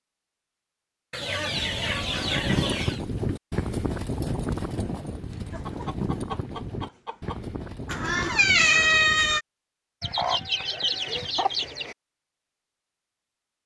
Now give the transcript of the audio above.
(no speech)